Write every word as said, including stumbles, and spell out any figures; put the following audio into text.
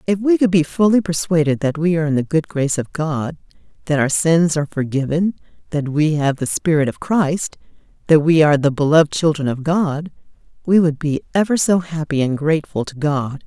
If we could be fully persuaded that we are in the good grace of God, that our sins are forgiven, that we have the Spirit of Christ, that we are the beloved children of God, we would be ever so happy and grateful to God